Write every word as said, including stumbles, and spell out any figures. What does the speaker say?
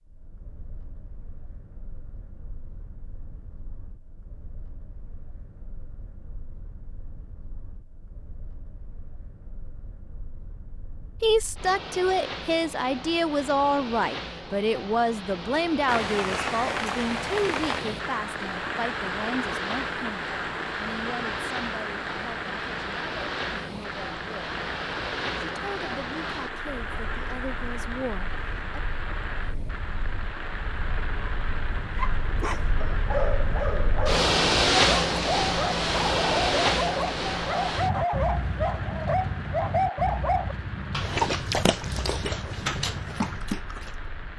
He stuck to it. His idea was all right, but it was the blamed alligator's fault for being too weak with fasting to fight the ones as weren't human. And he wanted somebody to help him catch another, and nobody would. He told of the Wuha cave that the other girls wore.